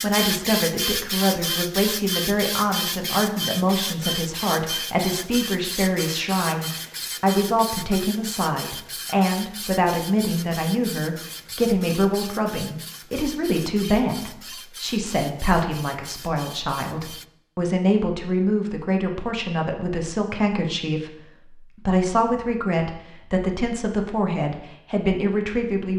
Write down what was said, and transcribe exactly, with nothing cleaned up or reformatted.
When I discovered that Dick Carruthers was wasting the very honest and ardent emotions of his heart at his feverish fairy's shrine, I resolved to take him aside, and, without admitting that I knew her, give him a verbal drubbing. "It is really too bad," she said, pouting like a spoiled child. I was enabled to remove the greater portion of it with a silk handkerchief, but I saw with regret that the tints of the forehead had been irretrievably